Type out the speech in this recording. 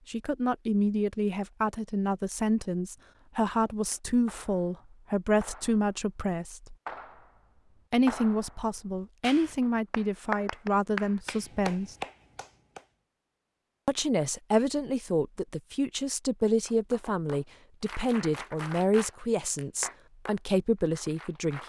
She could not immediately have uttered another sentence. Her heart was too full, her breath too much oppressed. Anything was possible. Anything might be defied rather than suspense. Marchioness evidently thought that the future stability of the family depended on Mary's quiescence and capability for drinking.